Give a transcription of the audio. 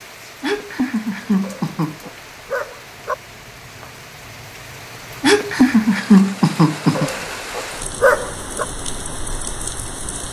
(no speech)